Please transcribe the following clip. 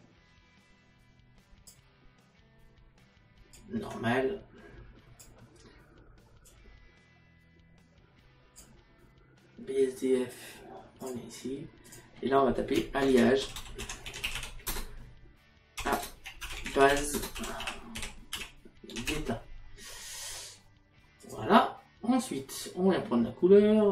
Normal. BSDF, on est ici. Et là, on va taper alliage. À base d'état. Voilà. Ensuite, on vient prendre la couleur.